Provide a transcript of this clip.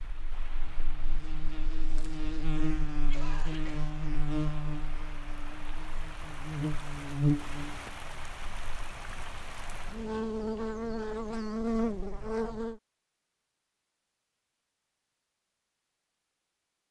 (no speech)